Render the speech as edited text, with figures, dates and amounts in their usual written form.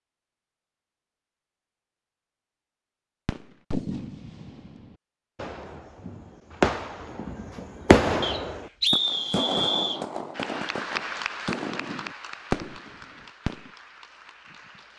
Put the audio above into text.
(no speech)